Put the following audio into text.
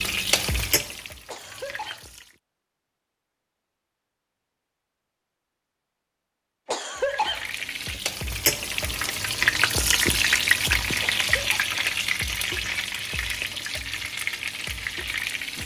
(no speech)